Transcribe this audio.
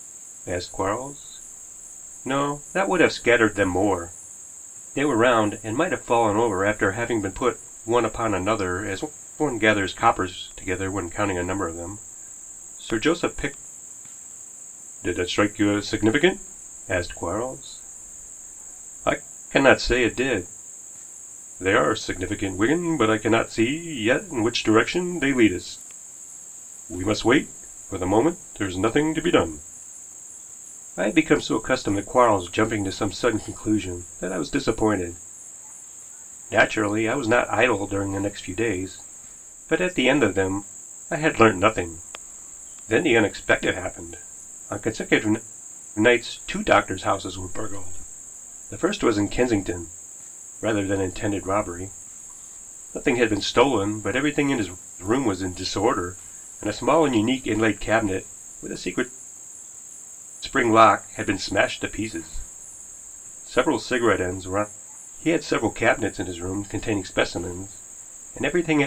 asked Quarles. No, that would have scattered them more. They were round and might have fallen over after having been put one upon another as one gathers coppers together when counting a number of them. Sir Joseph picked. Did that strike you as significant? Asked Quarles. I cannot say it did. They are significant, Wigan, but I cannot see yet in which direction they lead us. We must wait. For the moment there is nothing to be done. I had become so accustomed to Quarles jumping to some sudden conclusion that I was disappointed. Naturally, I was not idle during the next few days, but at the end of them I had learnt nothing. Then the unexpected happened. On consecutive nights 2 doctors' houses were burgled. The first was in Kensington, rather than intended robbery. Nothing had been stolen, but everything in his room was in disorder, and a small and unique inlaid cabinet with a secret spring lock had been smashed to pieces. Several cigarette ends were on. He had several cabinets in his room containing specimens, and everything